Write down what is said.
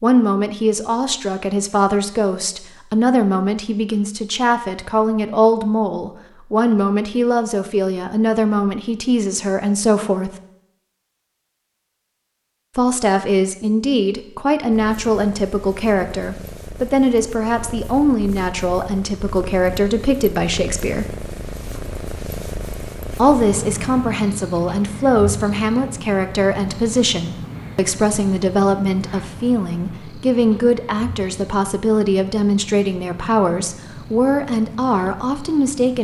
One moment he is awestruck at his father's ghost. Another moment he begins to chaff it, calling it old mole. One moment he loves Ophelia, another moment he teases her, and so forth. Falstaff is, indeed, quite a natural and typical character, but then it is perhaps the only natural and typical character depicted by Shakespeare. All this is comprehensible and flows from Hamlet's character and position, expressing the development of feeling, giving good actors the possibility of demonstrating their powers, were and are often mistaken